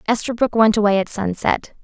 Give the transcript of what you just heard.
Esterbrook went away at sunset.